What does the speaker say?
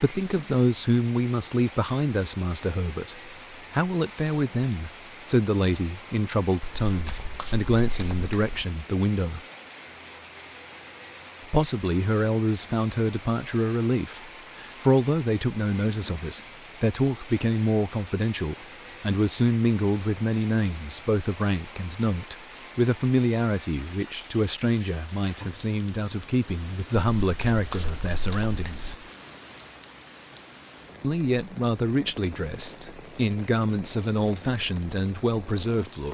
But think of those whom we must leave behind us, Master Herbert. How will it fare with them?" said the lady in troubled tones, and glancing in the direction of the window. Possibly her elders found her departure a relief, for although they took no notice of it, their talk became more confidential, and was soon mingled with many names, both of rank and note, with a familiarity which to a stranger might have seemed out of keeping with the humbler character of their surroundings. Yet rather richly dressed, in garments of an old-fashioned and well-preserved look,